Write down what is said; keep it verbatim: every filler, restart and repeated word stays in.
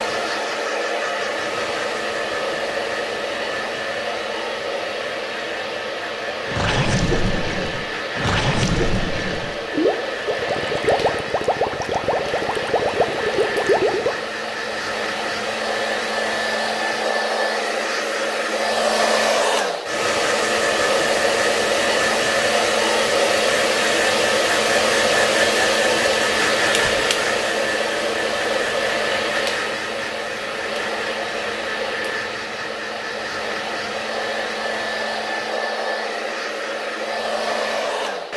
(no speech)